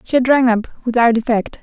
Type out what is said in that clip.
Chat rang up without effect.